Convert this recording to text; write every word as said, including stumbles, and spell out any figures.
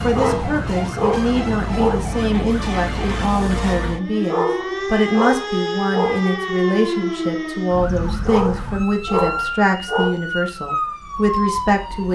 For this purpose, it need not be the same intellect in all intelligent beings, but it must be one in its relationship to all those things from which it abstracts the universal, with respect to which